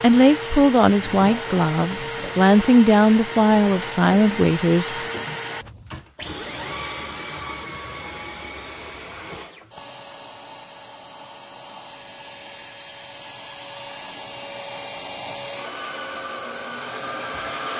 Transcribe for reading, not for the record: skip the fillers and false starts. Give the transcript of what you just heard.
and Lake pulled on his white glove, glancing down the file of silent waiters.